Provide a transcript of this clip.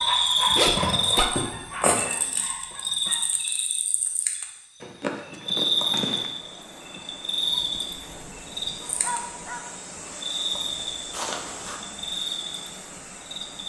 (no speech)